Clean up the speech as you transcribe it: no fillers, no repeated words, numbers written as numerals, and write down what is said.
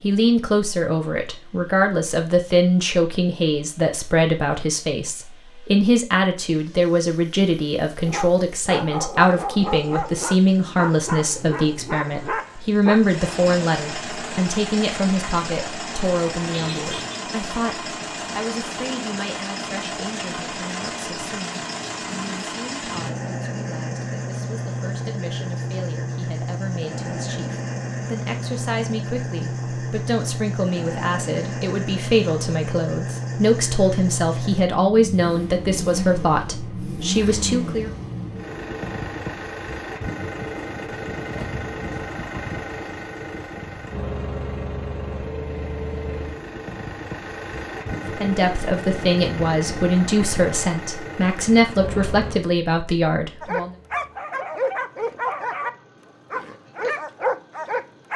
He leaned closer over it, regardless of the thin, choking haze that spread about his face. In his attitude there was a rigidity of controlled excitement out of keeping with the seeming harmlessness of the experiment. He remembered the foreign letter, and taking it from his pocket, tore open the envelope. I was afraid you might have fresh danger by coming out so soon. He paused and realized that this was the first admission of failure he had ever made to his chief. Then exorcise me quickly, but don't sprinkle me with acid. It would be fatal to my clothes. Noakes told himself he had always known that this was her thought. She was too clear. And depth of the thing it was would induce her assent. Maxineff looked reflectively about the yard.